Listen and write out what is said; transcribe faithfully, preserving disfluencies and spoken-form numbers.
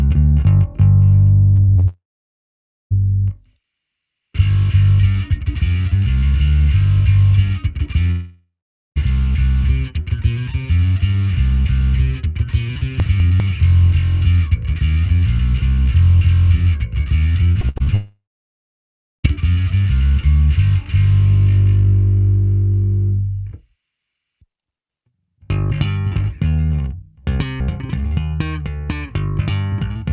(no speech)